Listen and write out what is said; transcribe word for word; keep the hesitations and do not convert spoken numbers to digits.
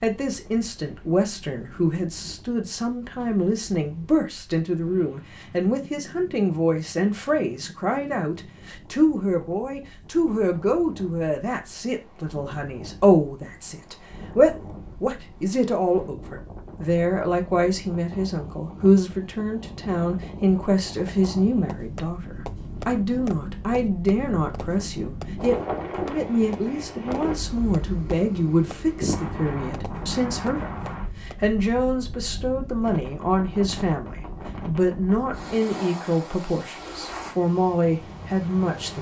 At this instant Western, who had stood some time listening, burst into the room, and with his hunting voice and phrase cried out, "To her, boy, to her, go to her, that's it, little honeys, oh, that's it. Well, what, is it all over?" There likewise he met his uncle, who was returned to town in quest of his new married daughter. "I do not, I dare not press you, yet permit me at least once more to beg you would fix the period since heard of." And Jones bestowed the money on his family, but not in equal proportions, for Molly had much the